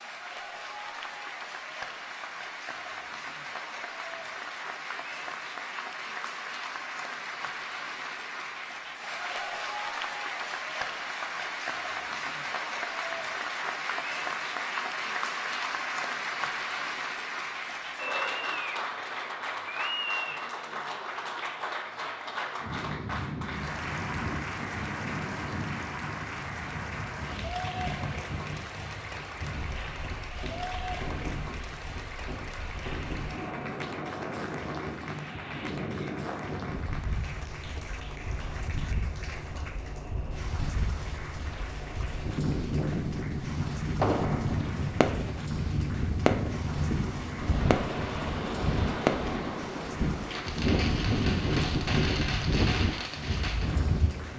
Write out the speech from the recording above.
(no speech)